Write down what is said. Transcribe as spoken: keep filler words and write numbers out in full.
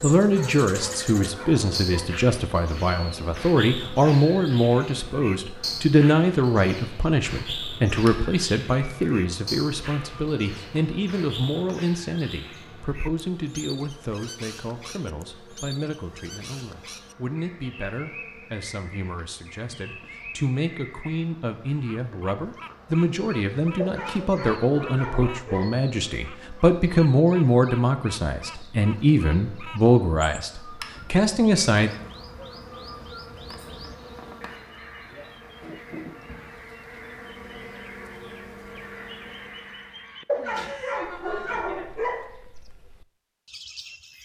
The learned jurists whose business it is to justify the violence of authority are more and more disposed to deny the right of punishment and to replace it by theories of irresponsibility and even of moral insanity, proposing to deal with those they call criminals by medical treatment only. Wouldn't it be better, as some humorists suggested, to make a Queen of India rubber? The majority of them do not keep up their old unapproachable majesty, but become more and more democratized, and even vulgarized. Casting aside